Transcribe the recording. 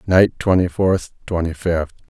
Night 24th, 25th.